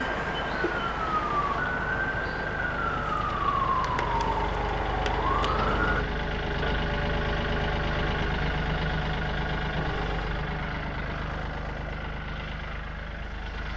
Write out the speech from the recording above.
(no speech)